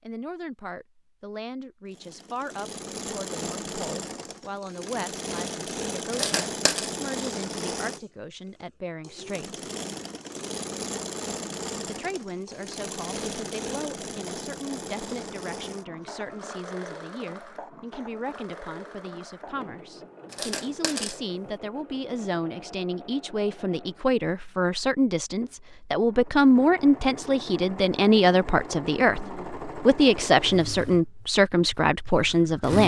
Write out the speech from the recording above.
In the northern part, the land reaches far up toward the North Pole, while on the west lies the Pacific Ocean, which merges into the Arctic Ocean at Bering Strait. The trade winds are so called because they blow in a certain definite direction during certain seasons of the year and can be reckoned upon for the use of commerce. It can easily be seen that there will be a zone extending each way from the equator for a certain distance that will become more intensely heated than any other parts of the Earth, with the exception of certain circumscribed portions of the land.